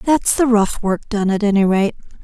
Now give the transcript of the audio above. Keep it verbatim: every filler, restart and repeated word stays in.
That's the rough work done at any rate.